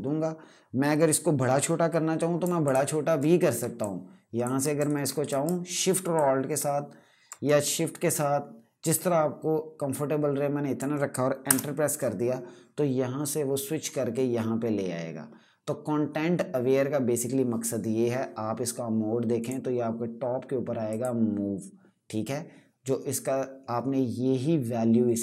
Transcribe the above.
दूंगा। मैं अगर इसको बड़ा छोटा करना चाहूँ तो मैं बड़ा छोटा भी कर सकता हूँ। यहाँ से अगर मैं इसको चाहूँ शिफ्ट और ऑल्ट के साथ या शिफ्ट के साथ, जिस तरह आपको कंफर्टेबल रहे, मैंने इतना रखा और एंटर प्रेस कर दिया तो यहाँ से वो स्विच करके यहाँ पे ले आएगा। तो कंटेंट अवेयर का बेसिकली मकसद ये है। आप इसका मोड देखें तो ये आपके टॉप के ऊपर आएगा मूव, ठीक है। जो इसका आपने यही वैल्यू